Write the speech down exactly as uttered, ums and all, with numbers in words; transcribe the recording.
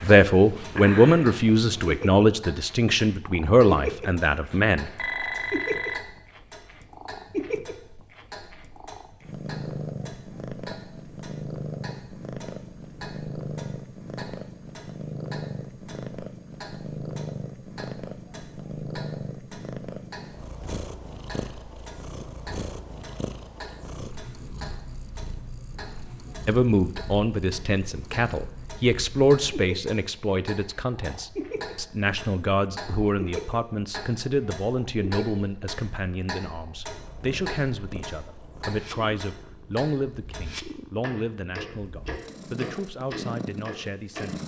Therefore, when woman refuses to acknowledge the distinction between her life and that of men, ever moved on with his tents and cattle, he explored space and exploited its contents. National Guards who were in the apartments considered the volunteer noblemen as companions in arms. They shook hands with each other, amid cries of "Long live the King! Long live the National Guard!" But the troops outside did not share these sentiments.